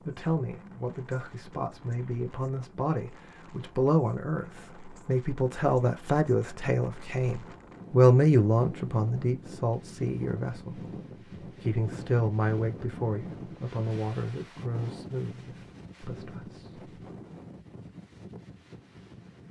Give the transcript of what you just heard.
But tell me what the dusky spots may be upon this body, which below on earth make people tell that fabulous tale of Cain. Well may you launch upon the deep salt sea your vessel, keeping still my wake before you upon the water that grows smooth, but stress.